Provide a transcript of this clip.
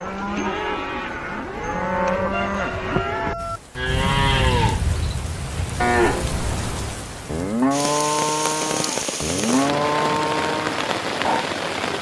(no speech)